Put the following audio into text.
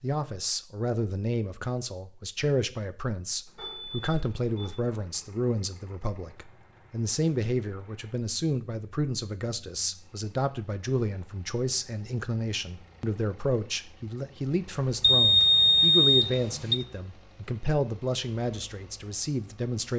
The office, or rather the name, of consul was cherished by a prince who contemplated with reverence the ruins of the republic; and the same behavior which had been assumed by the prudence of Augustus was adopted by Julian from choice and inclination. Of their approach, he leaped from his throne, eagerly advanced to meet them, and compelled the blushing magistrates to receive the demonstration